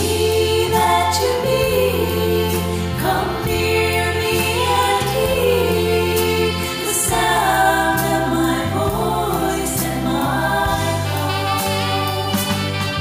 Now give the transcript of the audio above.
(no speech)